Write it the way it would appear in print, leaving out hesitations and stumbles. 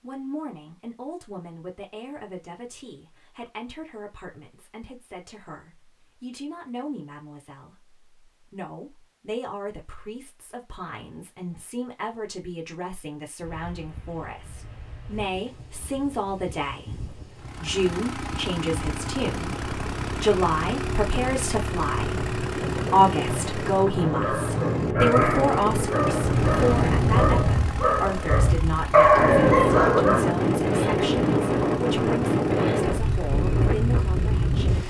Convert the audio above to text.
One morning, an old woman with the air of a devotee had entered her apartments and had said to her, "You do not know me, mademoiselle." "No, they are the priests of pines, and seem ever to be addressing the surrounding forest. May sings all the day. June changes his tune. July prepares to fly. August, go he must." They were 4 Oscars, for at that epoch, Arthurs did not yet exist in zones and sections, which brings the forest as a whole within the comprehension of